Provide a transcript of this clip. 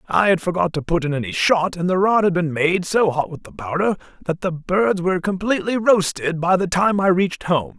I had forgot to put in any shot, and the rod had been made so hot with the powder that the birds were completely roasted by the time I reached home.